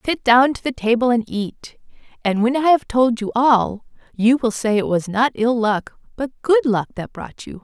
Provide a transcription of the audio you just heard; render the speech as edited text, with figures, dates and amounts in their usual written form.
Sit down to the table and eat. And when I have told you all, you will say it was not ill luck, but good luck that brought you.